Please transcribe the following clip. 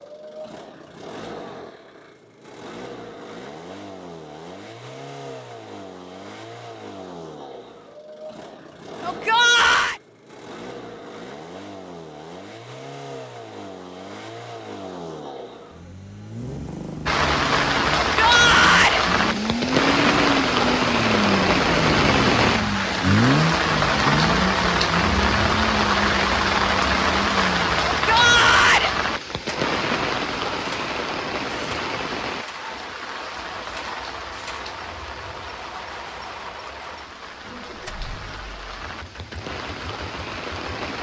Oh, God!